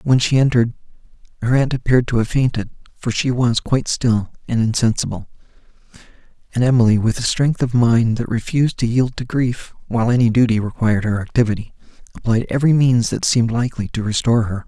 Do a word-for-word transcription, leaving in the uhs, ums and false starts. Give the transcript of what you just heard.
When she entered, her aunt appeared to have fainted, for she was quite still and insensible. And Emily, with a strength of mind that refused to yield to grief while any duty required her activity, applied every means that seemed likely to restore her.